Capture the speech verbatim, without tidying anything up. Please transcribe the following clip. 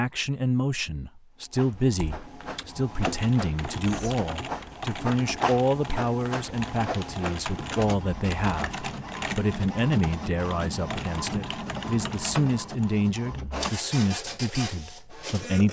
action and motion, still busy, still pretending to do all, to furnish all the powers and faculties with all that they have. But if an enemy dare rise up against it, it is the soonest endangered, the soonest defeated. Of any